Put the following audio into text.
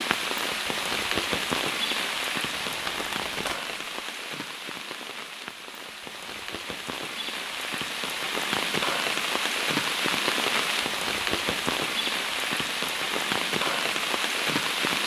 (no speech)